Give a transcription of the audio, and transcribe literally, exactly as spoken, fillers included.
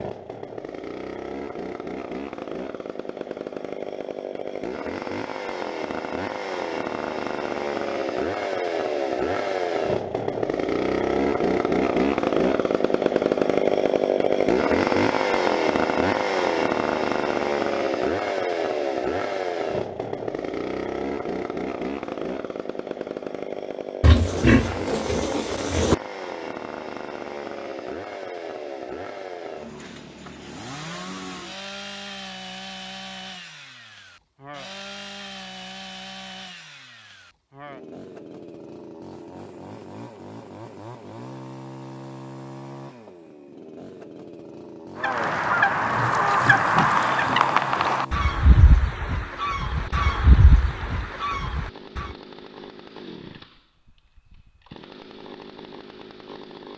(no speech)